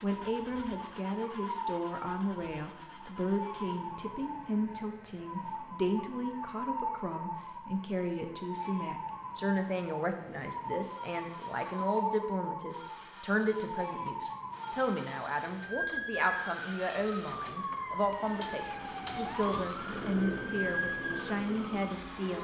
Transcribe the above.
When Abram had scattered his store on the rail, the bird came tipping and tilting, daintily caught up a crumb, and carried it to the sumac. Sir Nathaniel recognized this, and, like an old diplomatist, turned it to present use. Tell me now, Adam, what is the outcome in your own mind of our conversation? The silver, and the sphere with the shining head of steel.